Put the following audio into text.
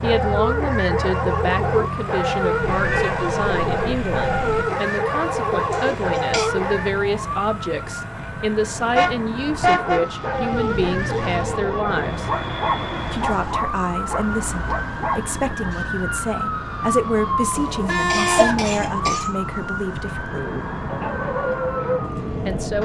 He had long lamented the backward condition of arts of design in England, and the consequent ugliness of the various objects in the sight and use of which human beings pass their lives. She dropped her eyes and listened, expecting what he would say, as it were beseeching him in some way or other to make her believe differently. And so